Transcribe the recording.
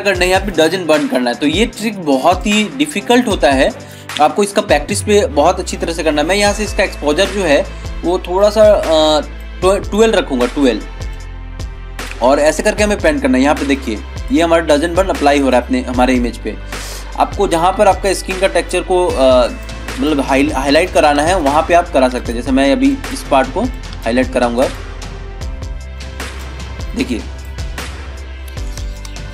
करना है, यहाँ पे डजन बर्न करना है। तो ये ट्रिक बहुत ही डिफिकल्ट होता है, आपको इसका प्रैक्टिस पे बहुत अच्छी तरह से करना है। मैं यहाँ से इसका एक्सपोजर जो है वो थोड़ा सा 12 रखूँगा, 12, और ऐसे करके हमें पेंट करना है। यहाँ पे देखिए ये हमारा डजन बर्न अप्लाई हो रहा है अपने हमारे इमेज पे। आपको जहाँ पर आपका स्किन का टेक्सचर को मतलब हाईलाइट कराना है वहाँ पे आप करा सकते हैं। जैसे मैं अभी इस पार्ट को हाईलाइट कराऊंगा, देखिए